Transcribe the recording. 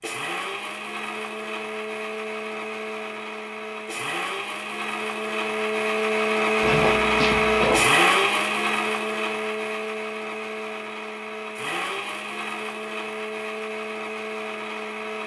(no speech)